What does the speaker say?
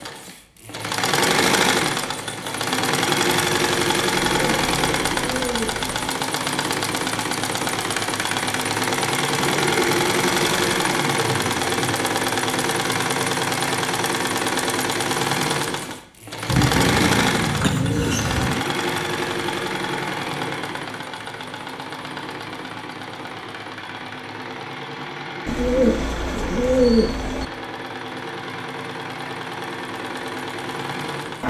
(no speech)